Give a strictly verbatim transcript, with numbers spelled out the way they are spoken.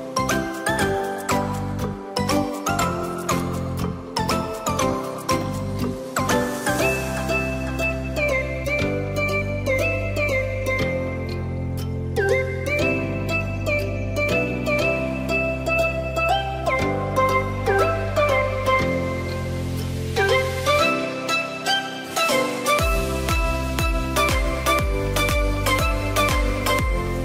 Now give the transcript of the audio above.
(no speech)